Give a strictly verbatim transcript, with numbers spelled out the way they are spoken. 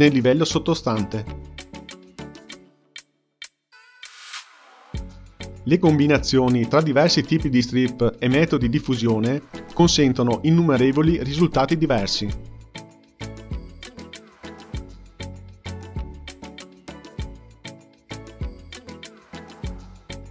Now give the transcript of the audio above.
nel livello sottostante. Le combinazioni tra diversi tipi di strip e metodi di fusione consentono innumerevoli risultati diversi.